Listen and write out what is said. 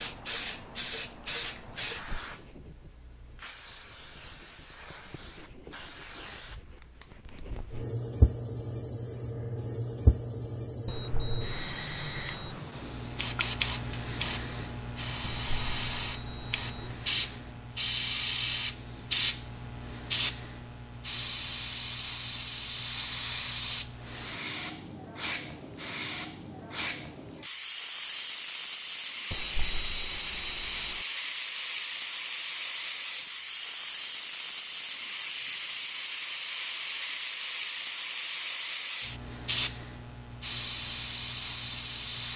(no speech)